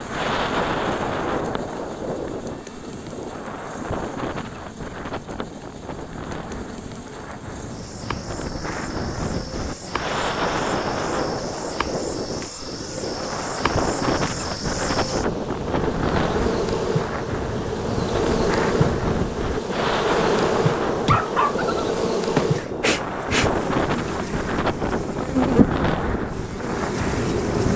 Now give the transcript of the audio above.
(no speech)